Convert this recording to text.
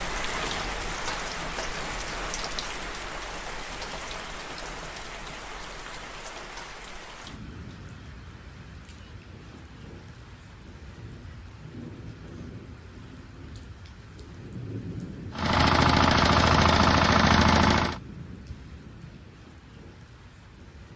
(no speech)